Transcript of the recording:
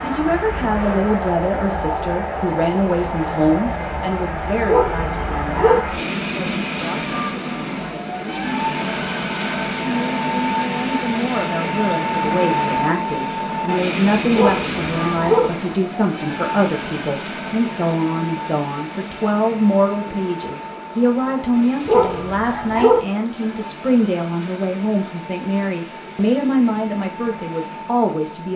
Did you ever have a little brother or sister who ran away from home and was very glad to run back? She knew even more about her after the way he had acted, and there was nothing left for her in life but to do something for other people, and so on, for 12 mortal pages. He arrived home yesterday, and last night Anne came to Springdale on her way home from St. Mary's. I made up my mind that my birthday was always to be